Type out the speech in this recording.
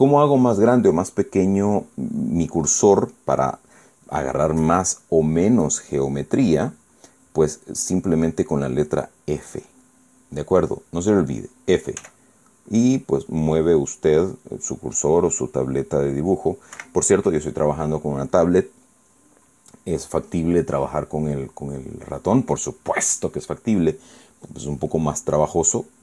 ¿Cómo hago más grande o más pequeño mi cursor para agarrar más o menos geometría? Pues simplemente con la letra F. ¿De acuerdo? No se le olvide, F. Y pues mueve usted su cursor o su tableta de dibujo. Por cierto, yo estoy trabajando con una tablet. ¿Es factible trabajar con el ratón? Por supuesto que es factible. Es un poco más trabajoso,